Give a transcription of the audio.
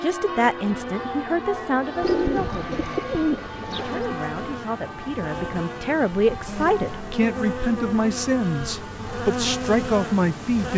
Just at that instant, he heard the sound of a struggle. Turning around, he saw that Peter had become terribly excited. Can't repent of my sins, but strike off my feet